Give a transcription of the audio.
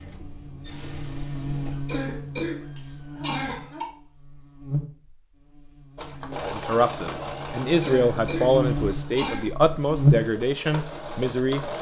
interrupted, and Israel had fallen into a state of the utmost degradation, misery,